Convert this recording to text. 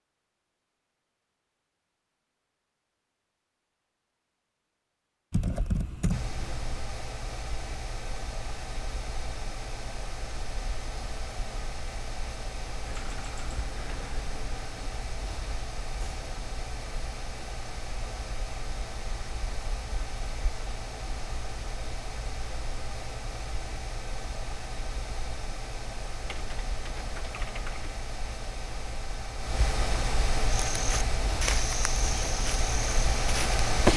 (no speech)